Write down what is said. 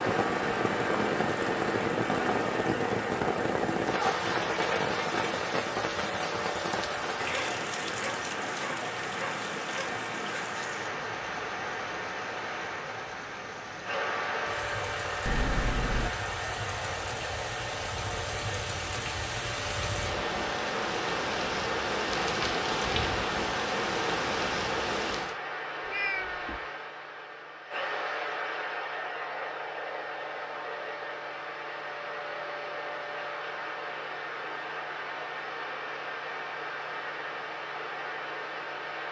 (no speech)